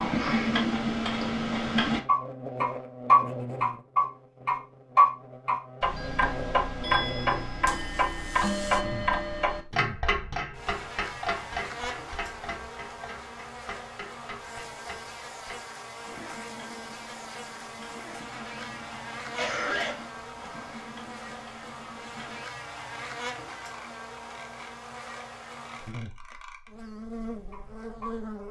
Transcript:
(no speech)